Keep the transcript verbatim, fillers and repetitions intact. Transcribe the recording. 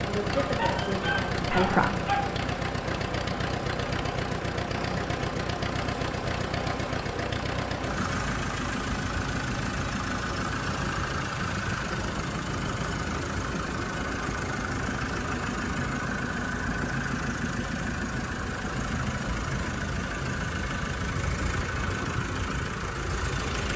It is difficult to attend and cry.